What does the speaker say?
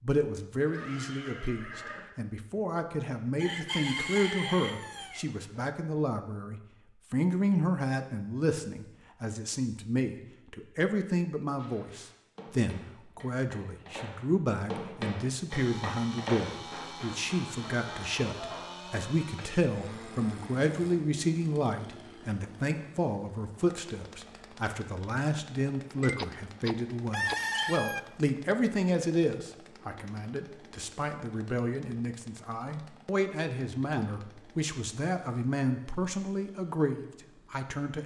but it was very easily appeased, and before I could have made the thing clear to her, she was back in the library, fingering her hat and listening, as it seemed to me, to everything but my voice. Then, gradually, she drew back and disappeared behind the door, which she forgot to shut, as we could tell from the gradually receding light and the faint fall of her footsteps after the last dim flicker had faded away. "Well, leave everything as it is," I commanded, despite the rebellion in Nixon's eye. Wait at his manner, which was that of a man personally aggrieved. I turned to